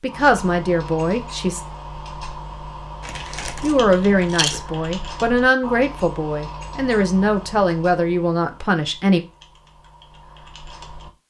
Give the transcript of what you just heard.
Because, my dear boy, you are a very nice boy, but an ungrateful boy, and there is no telling whether you will not punish any